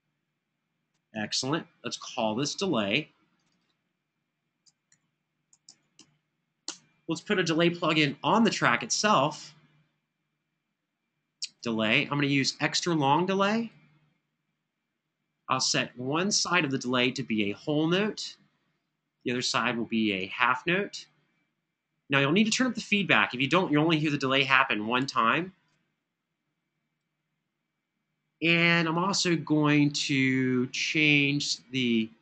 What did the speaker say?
Excellent. Let's call this delay. Let's put a delay plugin on the track itself. Delay. I'm going to use extra long delay. I'll set one side of the delay to be a whole note. The other side will be a half note. Now you'll need to turn up the feedback. If you don't, you'll only hear the delay happen one time. And I'm also going to change the